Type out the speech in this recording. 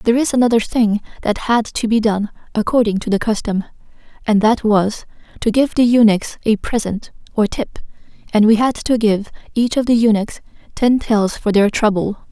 there is another thing that had to be done according to the custom, and that was to give the eunuchs a present or tip, and we had to give each of the eunuchs 10 taels for their trouble.